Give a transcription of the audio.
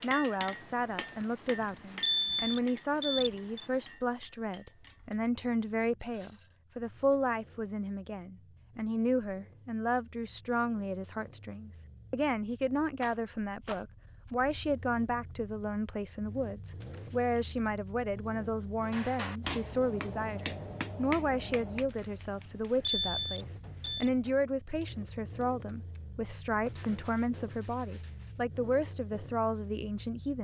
Now Ralph sat up and looked about him, and when he saw the lady he first blushed red, and then turned very pale, for the full life was in him again, and he knew her, and love drew strongly at his heartstrings. Again he could not gather from that book why she had gone back to the lone place in the woods, whereas she might have wedded one of those warring barons who sorely desired her, nor why she had yielded herself to the witch of that place, and endured with patience her thraldom, with stripes and torments of her body, like the worst of the thralls of the ancient heathen.